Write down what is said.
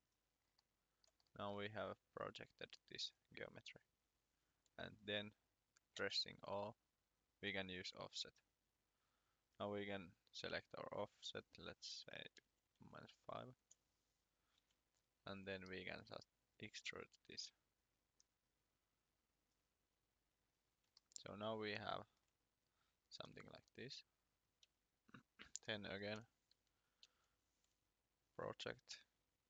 Now we have projected this geometry. And then pressing all, we can use offset. Now we can select our offset, let's say -5. And then we can just extrude this. So now we have something like this. Then again, project,